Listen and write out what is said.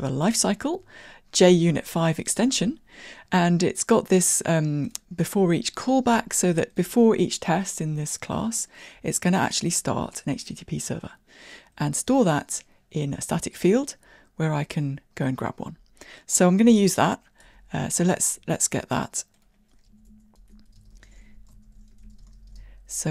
the Lifecycle JUnit 5 extension, and it's got this before each callback, so that before each test in this class, it's going to actually start an HTTP server and store that in a static field where I can go and grab one. So I'm going to use that. So let's get that.